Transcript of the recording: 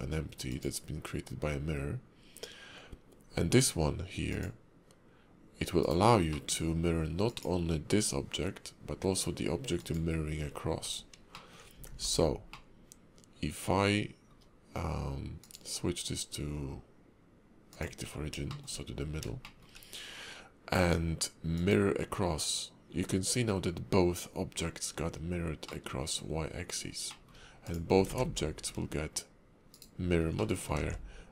an empty that's been created by a mirror. And this one here, it will allow you to mirror not only this object, but also the object you're mirroring across. So, if I switch this to active origin, so to the middle, and mirror across, you can see now that both objects got mirrored across y-axis, and both objects will get mirror modifier